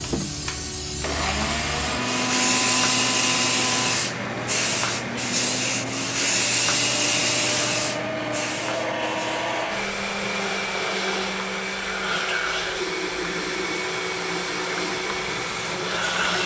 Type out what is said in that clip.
(no speech)